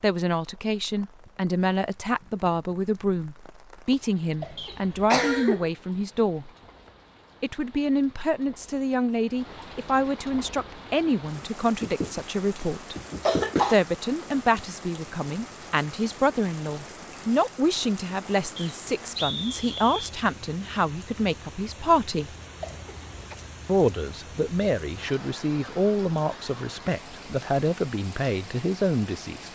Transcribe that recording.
There was an altercation, and Amela attacked the barber with a broom, beating him and driving him away from his door. It would be an impertinence to the young lady if I were to instruct anyone to contradict such a report. Surbiton and Battersby were coming, and his brother-in-law. Not wishing to have less than 6 guns, he asked Hampton how he could make up his party. Orders that Mary should receive all the marks of respect that had ever been paid to his own deceased